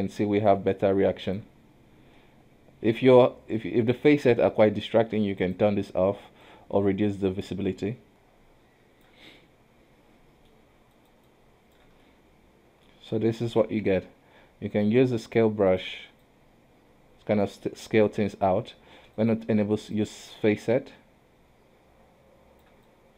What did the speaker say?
and see we have better reaction. If the facet are quite distracting, you can turn this off or reduce the visibility. So this is what you get. You can use the scale brush to kind of scale things out when it enables use facet.